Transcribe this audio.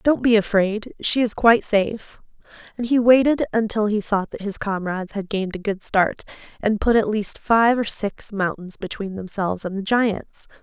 Don't be afraid. She is quite safe." And he waited until he thought that his comrades had gained a good start, and put at least 5 or 6 mountains between themselves and the giants.